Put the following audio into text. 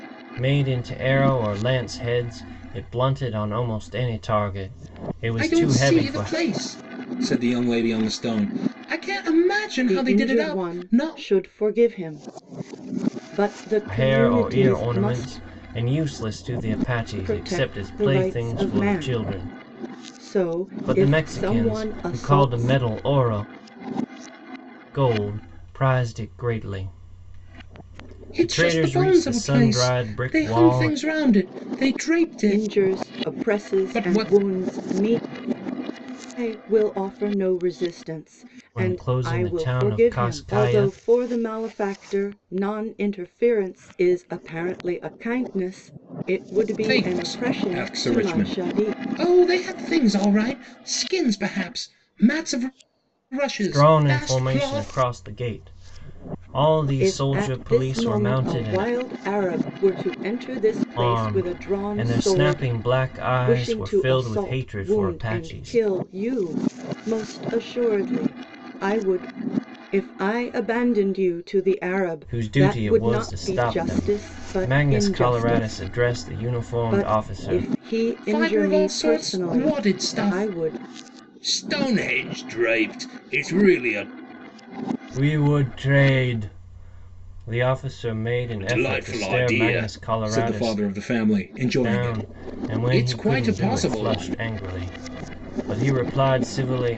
Made into arrow or lance heads, it blunted on almost any target. It was too heavy for... I don't see the place, said the young lady on the stone. I can't imagine how they did it up. No. Should forgive him. But the hair or ear ornaments, and useless to the Apaches except as playthings for the children. So, but the Mexicans, who called the metal oro, gold, prized it greatly. The traders reached the sun-dried brick wall. They hung things round it. They draped it. Injures, oppresses, and wounds me. I will offer no resistance, and I will forgive him, although for the malefactor non-interference is apparently a kindness, it would be an oppression to my Shadi. Oh, they had things all right. Skins, perhaps. Mats of rushes. Drawn in formation across the gate. All these soldier police were mounted and wild Arab were to enter this place with a drawn and their snapping black eyes were filled with hatred for Apaches. Kill you, most assuredly. I would, if I abandoned you to the Arab, whose duty it was to stop them. Magnus Coloradus addressed the uniformed officer. If he injured me personally, I would. Stonehenge draped. It's really a... We would trade. The officer made an effort to stare Magnus Coloradus, said the father of the family, enjoying it. And when he couldn't do it, flushed angrily. But he replied civilly,